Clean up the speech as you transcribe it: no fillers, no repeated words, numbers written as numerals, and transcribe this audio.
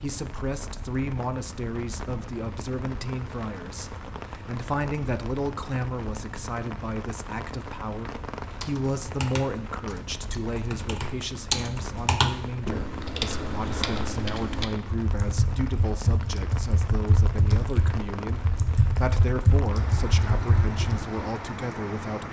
he suppressed 3 monasteries of the Observantine friars, and finding that little clamor was excited by this act of power, he was the more encouraged to lay his rapacious hands on the remainder. As Protestants in our time prove as dutiful subjects as those of any other communion, that therefore such apprehensions were altogether without